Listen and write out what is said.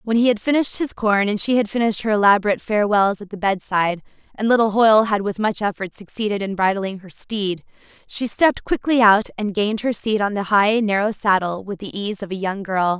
When he had finished his corn and she had finished her elaborate farewells at the bedside, and little Hoyle had with much effort succeeded in bridling her steed, she stepped quickly out and gained her seat on the high, narrow saddle with the ease of a young girl.